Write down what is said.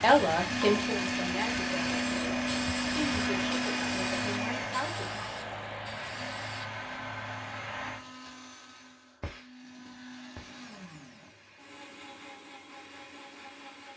Ella can turn some magic into the sugar powder.